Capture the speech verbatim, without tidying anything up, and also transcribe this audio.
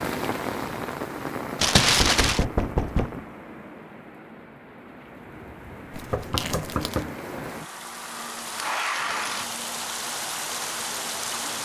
(no speech)